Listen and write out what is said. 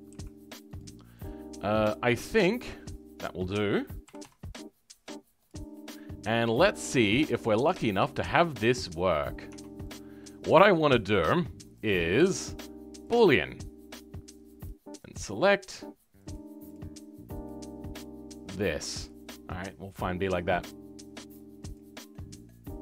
I think that will do. And let's see if we're lucky enough to have this work. What I want to do is Boolean. And select this. Alright, we'll find B like that.